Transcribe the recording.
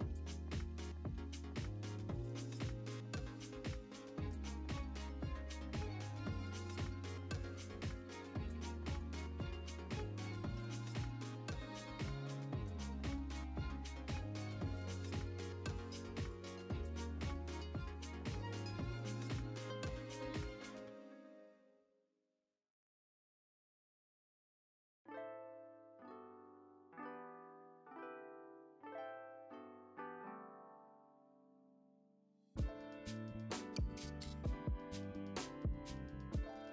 (no speech)